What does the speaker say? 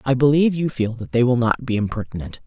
I believe you feel that they will not be impertinent.